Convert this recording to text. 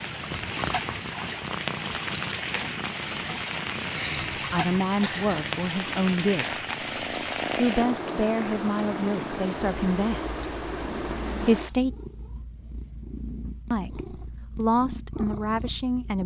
Either man's work or his own gifts, who best bear his mild yoke, they serve him best. His state like, lost in the ravishing and